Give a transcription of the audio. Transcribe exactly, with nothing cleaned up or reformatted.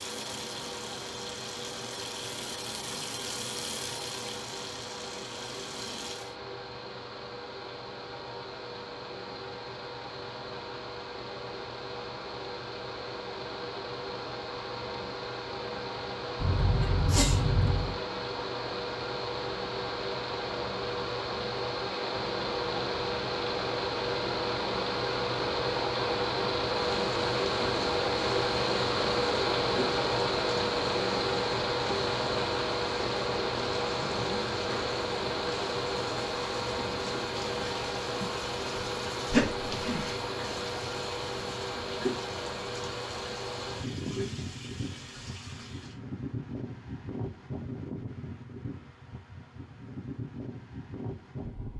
(no speech)